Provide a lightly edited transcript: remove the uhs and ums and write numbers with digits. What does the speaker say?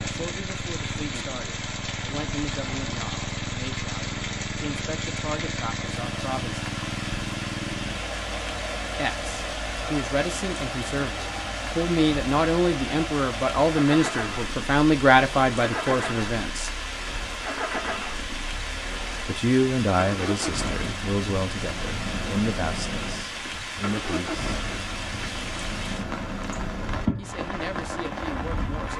Shortly before the fleet started, it went into government yacht, Mayflower, to inspect the target crackers off Provincetown. X, who was reticent and conservative, told me that not only the Emperor but all the ministers were profoundly gratified by the course of events. But you and I, little sister, will dwell together, in the vastness, in the peace. He said he never see a few work more so